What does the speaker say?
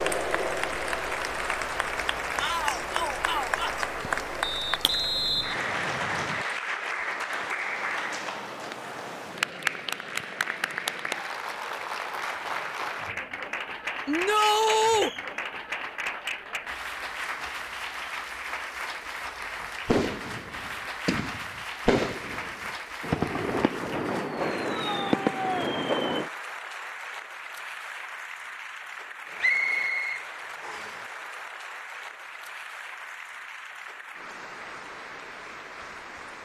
No!